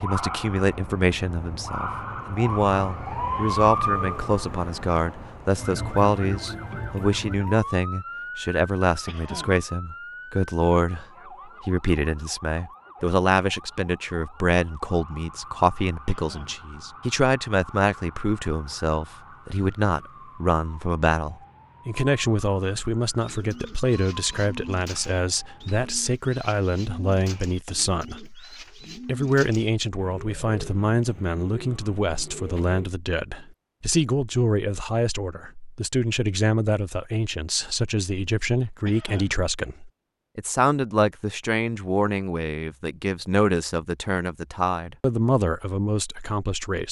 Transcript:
He must accumulate information of himself. And meanwhile, he resolved to remain close upon his guard, lest those qualities of which he knew nothing should everlastingly disgrace him. Good Lord, he repeated in dismay. There was a lavish expenditure of bread and cold meats, coffee and pickles and cheese. He tried to mathematically prove to himself that he would not run from a battle. In connection with all this, we must not forget that Plato described Atlantis as that sacred island lying beneath the sun. Everywhere in the ancient world, we find the minds of men looking to the west for the land of the dead. To see gold jewelry of the highest order, the student should examine that of the ancients, such as the Egyptian, Greek, and Etruscan. It sounded like the strange warning wave that gives notice of the turn of the tide. The mother of a most accomplished race.